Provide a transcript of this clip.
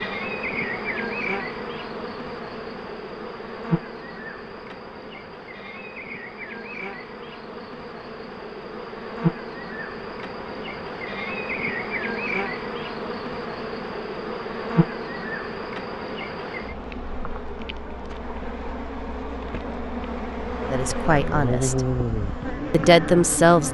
That is quite honest. The dead themselves